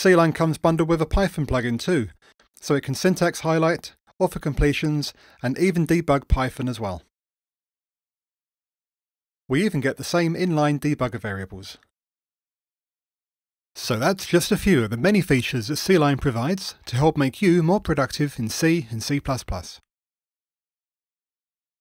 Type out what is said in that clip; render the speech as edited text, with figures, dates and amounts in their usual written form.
CLang comes bundled with a Python plugin too, so it can syntax highlight, offer completions, and even debug Python as well. We even get the same inline debugger variables. So that's just a few of the many features that CLang provides to help make you more productive in C and C++.